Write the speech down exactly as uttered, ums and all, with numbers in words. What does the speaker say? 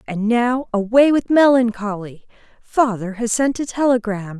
And now away with melancholy! Father has sent a telegram